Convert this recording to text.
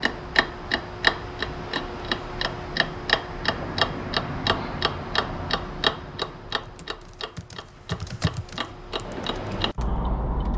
(no speech)